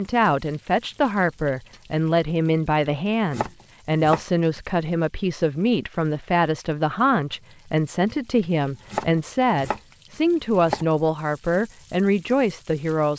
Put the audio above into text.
went out and fetched the harper, and led him in by the hand. And Alcinous cut him a piece of meat from the fattest of the haunch, and sent it to him, and said, "Sing to us, noble harper, and rejoice the heroes'